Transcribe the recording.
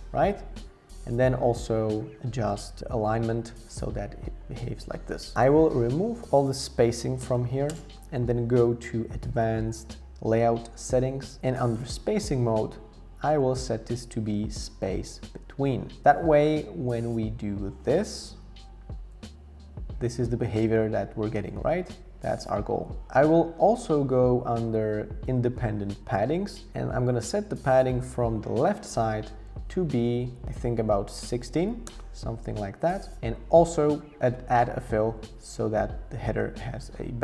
right? And then also adjust alignment so that it behaves like this. I will remove all the spacing from here and then go to advanced layout settings, and under spacing mode I will set this to be space between. That way when we do this is the behavior that we're getting, right? That's our goal. I will also go under independent paddings, and I'm gonna set the padding from the left side to be, I think, about 16, something like that. And also add a fill so that the header has a